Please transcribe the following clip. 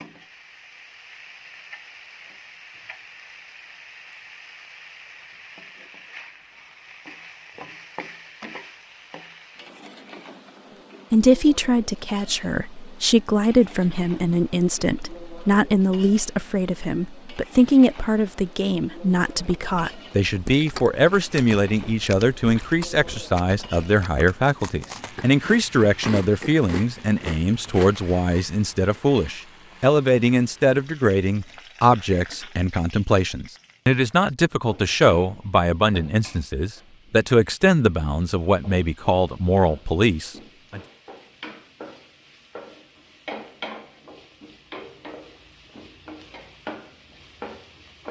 And if he tried to catch her, she glided from him in an instant, not in the least afraid of him, but thinking it part of the game not to be caught. They should be forever stimulating each other to increase exercise of their higher faculties, and increase direction of their feelings and aims towards wise instead of foolish, elevating instead of degrading objects and contemplations. It is not difficult to show, by abundant instances, that to extend the bounds of what may be called moral police,